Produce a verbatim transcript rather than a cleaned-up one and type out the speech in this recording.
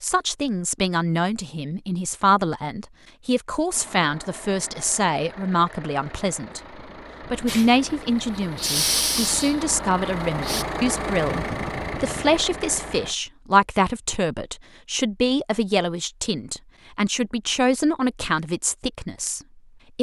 Such things being unknown to him in his fatherland, he of course found the first essay remarkably unpleasant. But with native ingenuity, he soon discovered a remedy. Use brill. The flesh of this fish, like that of turbot, should be of a yellowish tint, and should be chosen on account of its thickness.